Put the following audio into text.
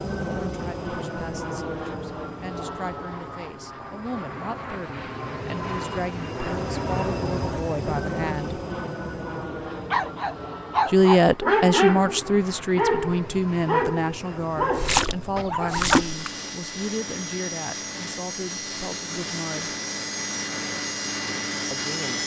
George tried to push past the soldiers, and to strike her in the face, a woman not 30, and who was dragging a pale, spotted little boy by the hand. Juliette, as she marched through the streets between two men of the National Guard, and followed by Mervyn, was hooted and jeered at, insulted, pelted with mud. Again,